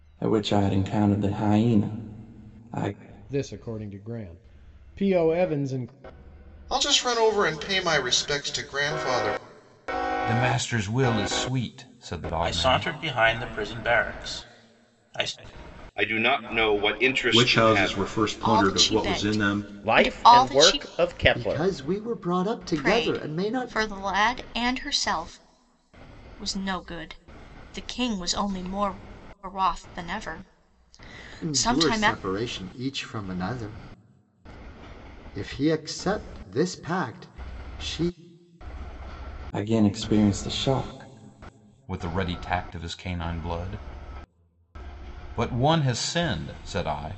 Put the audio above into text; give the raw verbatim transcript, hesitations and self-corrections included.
at which I had encountered the hyena. I... This according to Gran. P O Evans and... I'll just run over and pay my respects to Grandfather. The master's will is sweet, said the dog. I sauntered behind the prison barracks. I... I do not know what interest Which houses were first plundered of what was in them. Life and work of Kepler. Because we were brought up together and may not... For the lad and herself was no good. The king was only more wroth than ever. Sometime separation each from another. If he accept this pact, she... Again experienced a shock. With the ready tact of his canine blood. But one has sinned, said I.